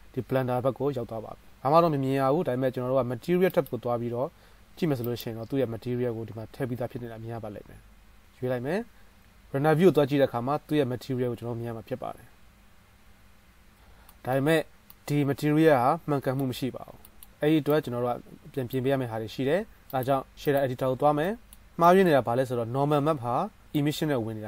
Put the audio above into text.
ဒီ blender ဘက်ကိုရောက်သွားပါပြီဘာမှတော့မမြင်ရဘူးဒါပေမဲ့ကျွန်တော်တို့က material tab ကိုတွားပြီးတော့ကြည့်မယ်ဆိုလို့ရှိရင်တော့သူ့ရဲ့ material ကိုဒီမှာထည့်ပြီးသားဖြစ်နေတာမြင်ရပါလိမ့်မယ်ရွေးလိုက်မယ် runner view ကိုတွားကြည့်တဲ့အခါမှာသူ့ရဲ့ material ကိုကျွန်တော်မြင်ရမှာဖြစ်ပါတယ်ဒါပေမဲ့ဒီ material ဟာမှန်ကန်မှုမရှိပါဘူးအဲ့ဒီအတွက်ကျွန်တော်တို့ကပြန်ပြင်ပေးရမယ့်ဟာတွေရှိတယ်ဒါကြောင့် shader editor ကိုတွားမယ်မှားရင်းနေတာဘာလဲဆိုတော့ normal map ဟာ emission နဲ့ဝင်နေတာ